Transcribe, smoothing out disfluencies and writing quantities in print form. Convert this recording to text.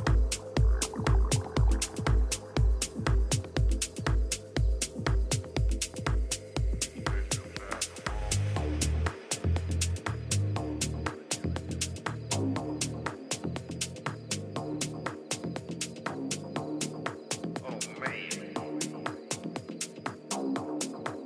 (no speech)